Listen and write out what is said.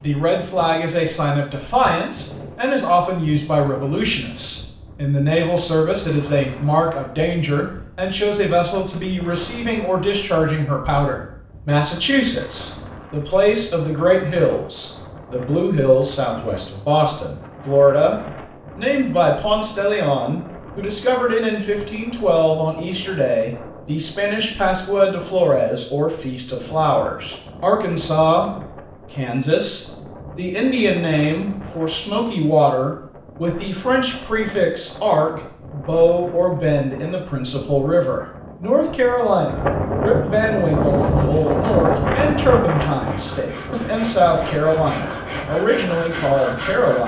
The red flag is a sign of defiance and is often used by revolutionists. In the naval service, it is a mark of danger and shows a vessel to be receiving or discharging her powder. Massachusetts, the place of the Great Hills, the Blue Hills southwest of Boston. Florida, named by Ponce de Leon, who discovered it in 1512 on Easter Day, the Spanish Pascua de Flores, or Feast of Flowers. Arkansas, Kansas, the Indian name for smoky water, with the French prefix arc, bow or bend in the principal river. North Carolina, Rip Van Winkle, Old North, and Turpentine State, and South Carolina, originally called Carolina.